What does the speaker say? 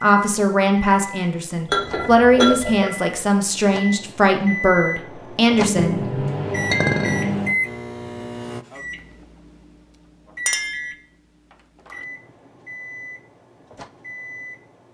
officer ran past Anderson, fluttering his hands like some strange, frightened bird. Anderson.